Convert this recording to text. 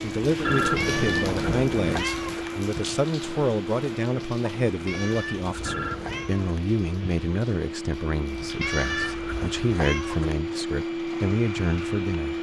He deliberately took the pig by the hind legs, and with a sudden twirl brought it down upon the head of the unlucky officer. General Ewing made another extemporaneous address, which he read from manuscript, and we adjourned for dinner.